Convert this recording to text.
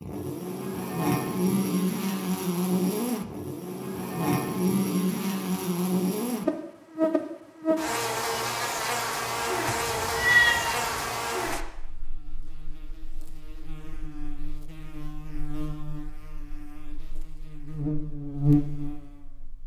(no speech)